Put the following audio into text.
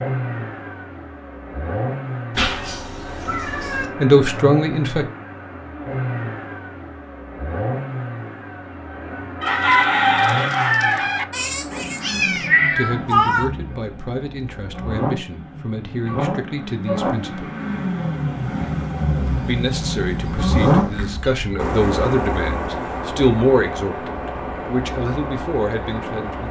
And those strongly infected. To have been diverted by private interest or ambition from adhering strictly to these principles. It would be necessary to proceed to the discussion of those other demands, still more exorbitant, which a little before had been transmitted.